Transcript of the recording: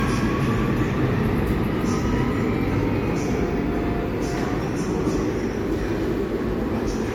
(no speech)